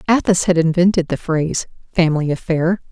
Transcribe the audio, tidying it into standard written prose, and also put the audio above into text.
Athos had invented the phrase family affair